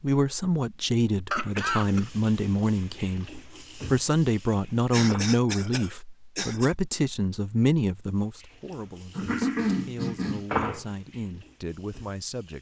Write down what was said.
We were somewhat jaded by the time Monday morning came, for Sunday brought not only no relief, but repetitions of many of the most horrible of these tales of a wayside inn. Did with my subject